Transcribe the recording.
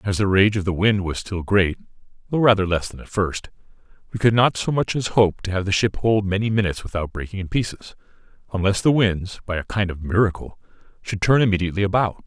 As the rage of the wind was still great, though rather less than at first, we could not so much as hope to have the ship hold many minutes without breaking in pieces, unless the winds, by a kind of miracle, should turn immediately about.